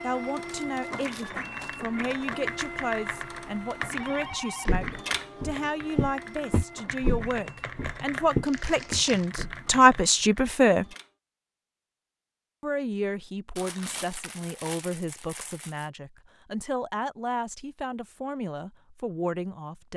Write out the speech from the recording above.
They'll want to know everything, from where you get your clothes and what cigarettes you smoke, to how you like best to do your work, and what complexioned typist you prefer. For a year he pored incessantly over his books of magic, until at last he found a formula for warding off death.